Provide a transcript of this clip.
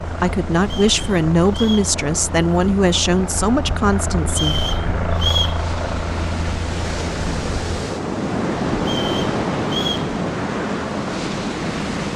I could not wish for a nobler mistress than one who has shown so much constancy.